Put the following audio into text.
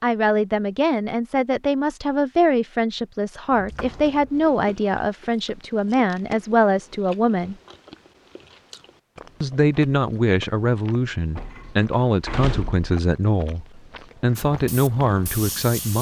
I rallied them again and said that they must have a very friendshipless heart if they had no idea of friendship to a man as well as to a woman. They did not wish a revolution and all its consequences at Knoll, and thought it no harm to excite